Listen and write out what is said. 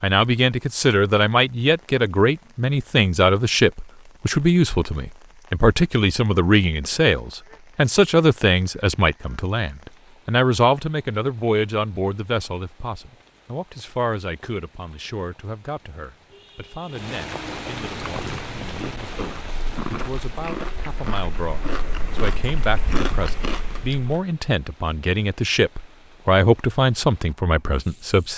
I now began to consider that I might yet get a great many things out of the ship which would be useful to me, and particularly some of the rigging and sails, and such other things as might come to land, and I resolved to make another voyage on board the vessel if possible. I walked as far as I could upon the shore to have got to her, but found a net into the water between me and the boat, which was about half a mile broad, so I came back for the present, being more intent upon getting at the ship, where I hoped to find something for my present subsistence.